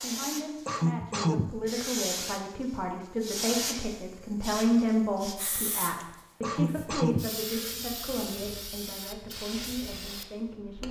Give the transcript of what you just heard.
Behind this statue of political will by the two parties stood the fake detectives, compelling them both to act. The Chief of Police of the District of Columbia, in direct appointee of the same commission